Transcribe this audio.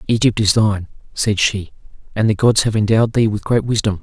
"Egypt is thine," said she, "and the gods have endowed thee with great wisdom.